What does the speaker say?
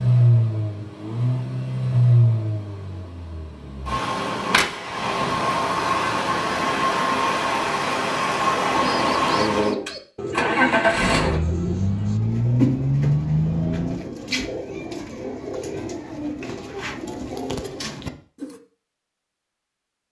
(no speech)